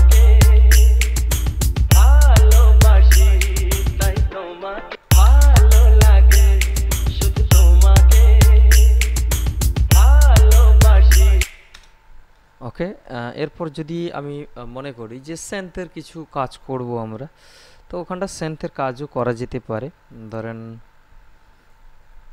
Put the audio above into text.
ওকে, এরপর যদি আমি মনে করি যে সেন্থের কিছু কাজ করব আমরা, তো ওখানটা সেন্থের কাজও করা যেতে পারে। ধরেন